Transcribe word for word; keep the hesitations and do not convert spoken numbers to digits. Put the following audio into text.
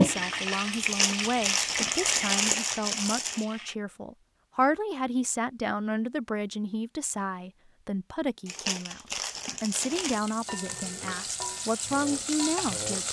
himself along his lonely way, but this time he felt much more cheerful. Hardly had he sat down under the bridge and heaved a sigh, than Puddocky came out, and sitting down opposite him asked, "What's wrong with you now, dear